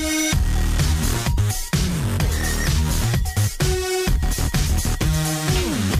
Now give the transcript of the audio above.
(no speech)